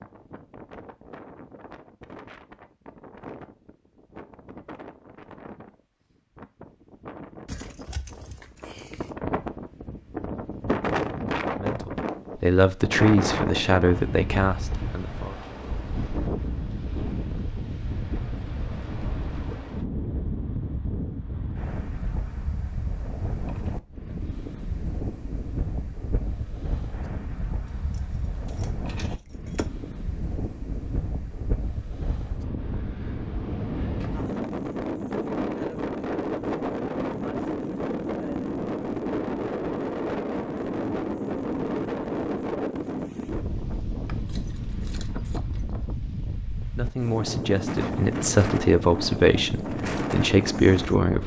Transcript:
They love the trees for the shadow that they cast, and the forest. Nothing more suggestive in its subtlety of observation than Shakespeare's drawing of